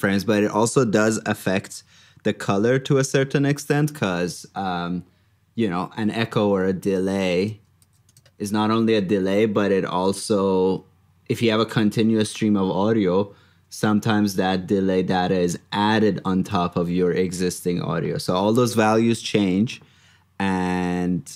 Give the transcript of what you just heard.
frames, but it also does affect the color to a certain extent because, you know, an echo or a delay is not only a delay, but it also, if you have a continuous stream of audio, sometimes that delay data is added on top of your existing audio. So all those values change, and